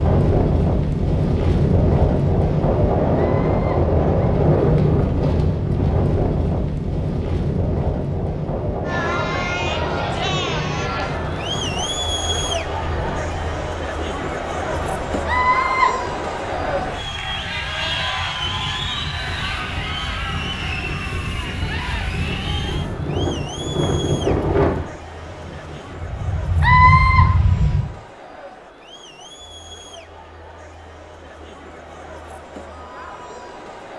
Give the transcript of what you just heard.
(no speech)